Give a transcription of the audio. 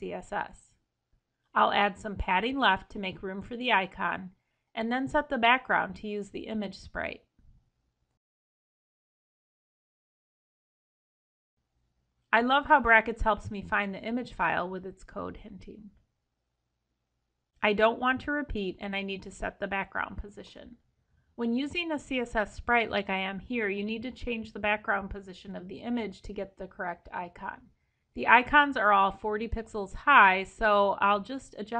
CSS. I'll add some padding left to make room for the icon, and then set the background to use the image sprite. I love how brackets helps me find the image file with its code hinting. I don't want to repeat, and I need to set the background position. When using a CSS sprite like I am here, you need to change the background position of the image to get the correct icon. The icons are all 40 pixels high, so I'll just adjust